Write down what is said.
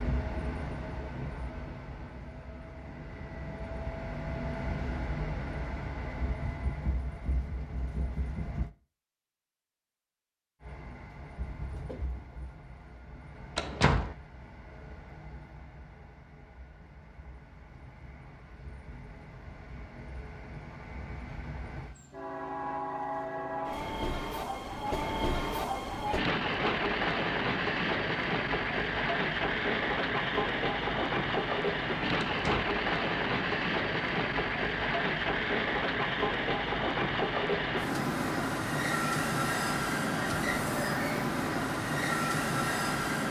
(no speech)